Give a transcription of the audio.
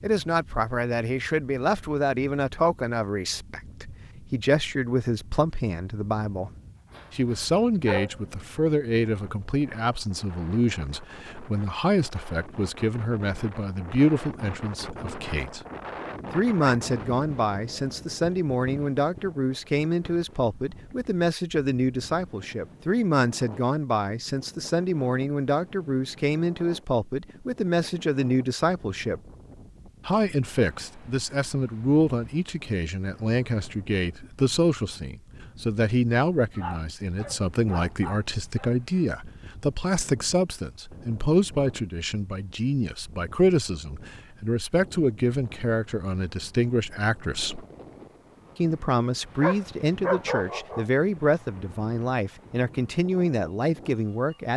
It is not proper that he should be left without even a token of respect." He gestured with his plump hand to the Bible. He was so engaged with the further aid of a complete absence of allusions when the highest effect was given her method by the beautiful entrance of Kate. 3 months had gone by since the Sunday morning when Dr. Bruce came into his pulpit with the message of the new discipleship. 3 months had gone by since the Sunday morning when Dr. Bruce came into his pulpit with the message of the new discipleship. High and fixed, this estimate ruled on each occasion at Lancaster Gate the social scene, so that he now recognized in it something like the artistic idea, the plastic substance, imposed by tradition, by genius, by criticism, and respect to a given character on a distinguished actress. The promise breathed into the church the very breath of divine life and are continuing that life-giving work at